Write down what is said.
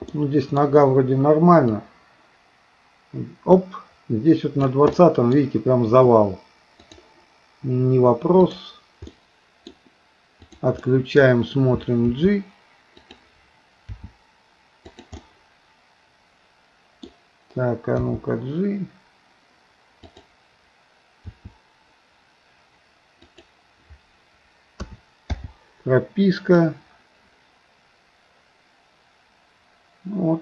Ну, здесь нога вроде нормально. Оп, здесь вот на 20-м, видите, прям завал. Не вопрос. Отключаем, смотрим G. Так, а ну-ка G. Прописка. Вот.